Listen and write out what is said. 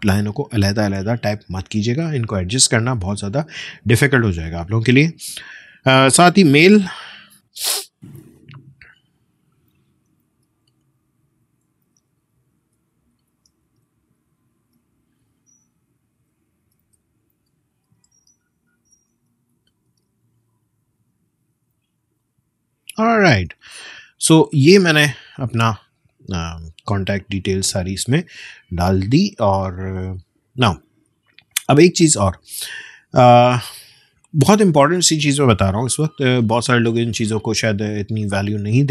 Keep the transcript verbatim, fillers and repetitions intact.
लाइनों को अलहदा अलहदा टाइप मत कीजिएगा, इनको एडजस्ट करना बहुत ज़्यादा डिफ़िकल्ट हो जाएगा आप लोगों के लिए। आ, साथ ही मेल ऑलराइट, सो ये मैंने अपना कॉन्टैक्ट डिटेल्स सारी इसमें डाल दी। और नाउ अब एक चीज़ और आ, बहुत इंपॉर्टेंट सी चीज़ मैं बता रहा हूँ इस वक्त। बहुत सारे लोग इन चीज़ों को शायद इतनी वैल्यू नहीं